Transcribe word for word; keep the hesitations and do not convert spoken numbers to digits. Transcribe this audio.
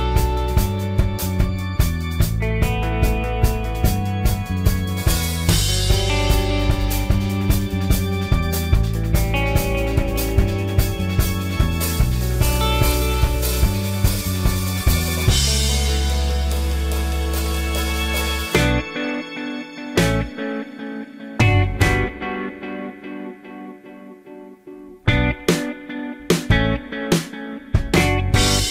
(no speech)